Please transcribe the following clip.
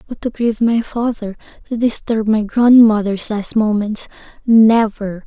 But to grieve my father, to disturb my grandmother's last moments, never.